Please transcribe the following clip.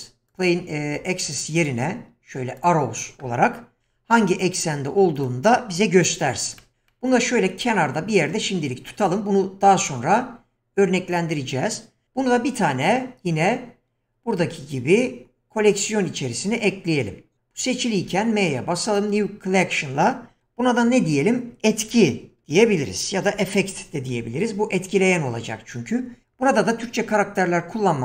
plane axis yerine şöyle arrows olarak hangi eksende olduğunu da bize göstersin. Bunu da şöyle kenarda bir yerde şimdilik tutalım. Bunu daha sonra örneklendireceğiz. Bunu da bir tane yine buradaki gibi koleksiyon içerisine ekleyelim. Seçiliyken M'ye basalım. New Collection'la buna da ne diyelim? Etki diyebiliriz ya da effect de diyebiliriz. Bu etkileyen olacak çünkü. Burada da Türkçe karakterler kullanmamız